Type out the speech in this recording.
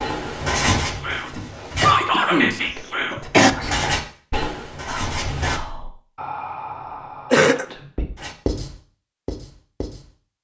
My daughter is sick. Oh no.